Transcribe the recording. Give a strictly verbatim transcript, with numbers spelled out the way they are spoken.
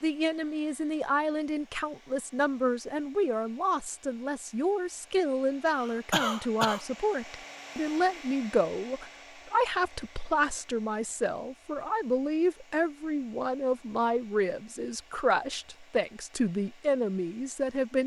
The enemy is in the island in countless numbers, and we are lost unless your skill and valor come to our support. Then let me go. I have to plaster myself, for I believe every one of my ribs is crushed, thanks to the enemies that have been